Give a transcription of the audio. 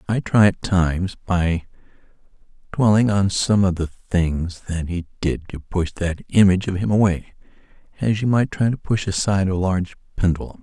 I try at times by dwelling on some of the things that he did to push that image of him away, as you might try to push aside a large pendulum.